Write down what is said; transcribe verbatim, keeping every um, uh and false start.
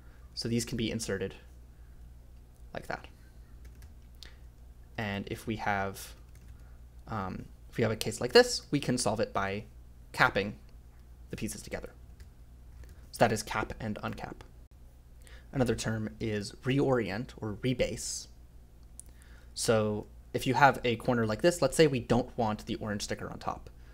So these can be inserted like that. And if we have um, if we have a case like this, we can solve it by capping the pieces together. So that is cap and uncap. Another term is reorient or rebase. So if you have a corner like this, let's say we don't want the orange sticker on top.